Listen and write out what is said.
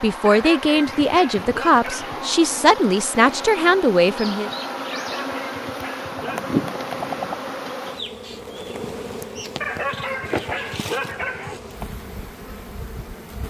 Before they gained the edge of the copse, she suddenly snatched her hand away from him.